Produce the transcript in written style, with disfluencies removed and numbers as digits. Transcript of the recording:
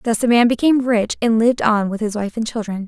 Thus the man became rich and lived on with his wife and children.